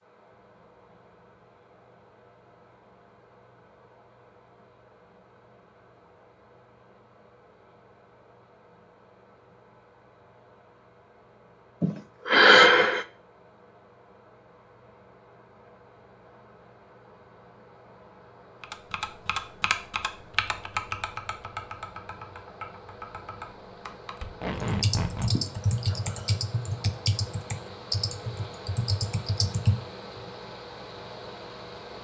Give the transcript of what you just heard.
(no speech)